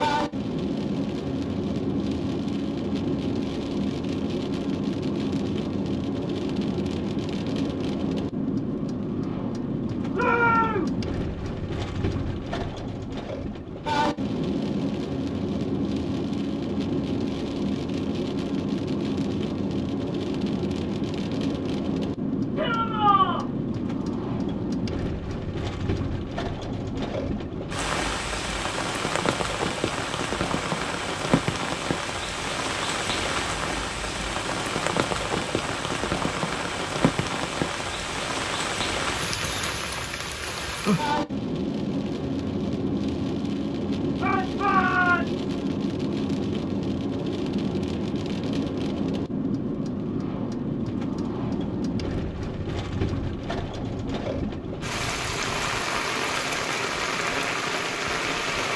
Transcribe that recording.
(no speech)